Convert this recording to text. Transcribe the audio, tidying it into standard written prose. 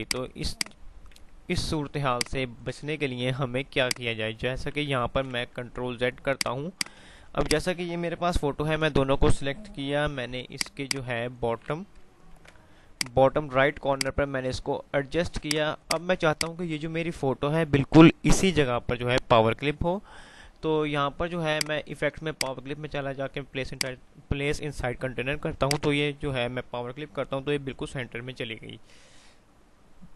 तो इस सूरत हाल से बचने के लिए हमें क्या किया जाए। जैसा कि यहाँ पर मैं Ctrl Z करता हूँ। अब जैसा कि ये मेरे पास फ़ोटो है, मैं दोनों को सिलेक्ट किया। मैंने इसके जो है बॉटम राइट कॉर्नर पर मैंने इसको एडजस्ट किया। अब मैं चाहता हूँ कि ये जो मेरी फ़ोटो है बिल्कुल इसी जगह पर जो है पावर क्लिप हो। तो यहाँ पर जो है मैं इफ़ेक्ट में पावर क्लिप में चला जाके प्लेस इनसाइड कंटेनर करता हूँ। तो ये जो है मैं पावर क्लिप करता हूँ तो ये बिल्कुल सेंटर में चली गई।